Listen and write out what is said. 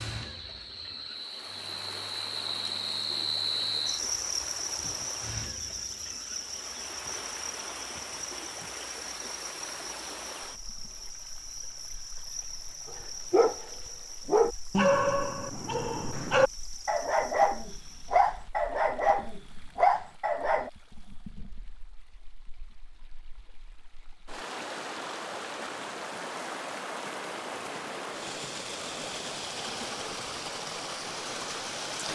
(no speech)